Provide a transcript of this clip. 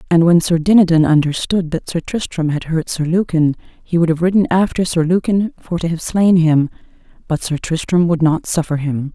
And when Sir Dinadan understood that Sir Tristram had hurt Sir Lucan, he would have ridden after Sir Lucan for to have slain him, but Sir Tristram would not suffer him.